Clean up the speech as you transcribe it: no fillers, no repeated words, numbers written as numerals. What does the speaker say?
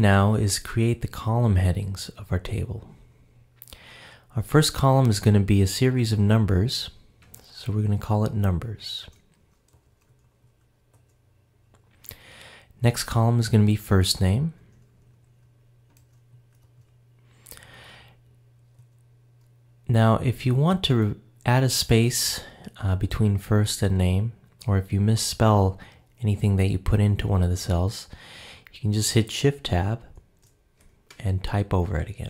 now is create the column headings of our table. Our first column is going to be a series of numbers, so we're going to call it numbers. Next column is going to be first name. Now, if you want to add a space between first and name, or if you misspell anything that you put into one of the cells, you can just hit Shift-Tab and type over it again.